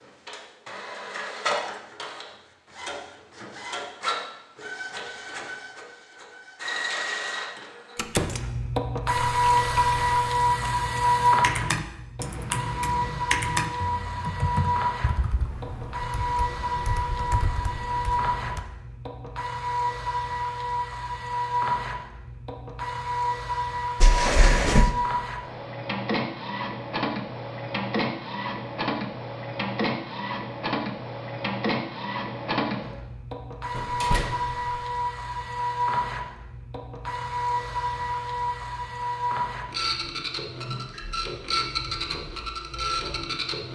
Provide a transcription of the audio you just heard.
(no speech)